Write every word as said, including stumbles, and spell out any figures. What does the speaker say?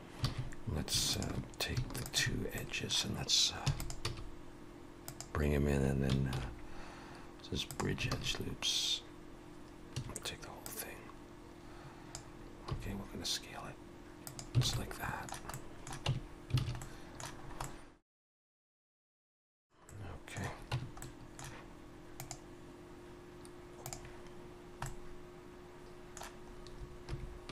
Let's uh, take the two edges and let's uh, bring them in, and then uh, this is bridge edge loops. Take the whole thing. Okay, we're going to scale it just like that. Okay.